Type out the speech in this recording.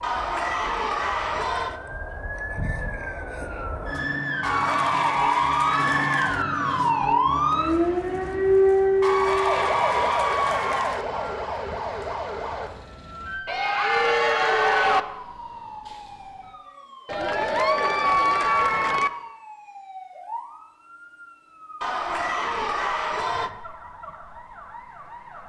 (no speech)